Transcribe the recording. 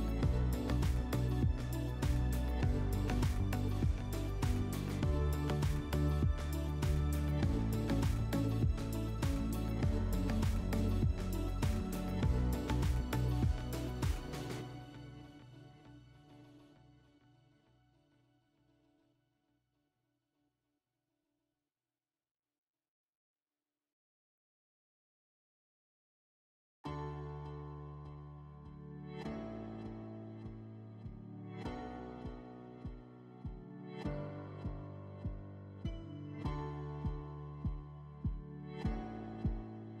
(no speech)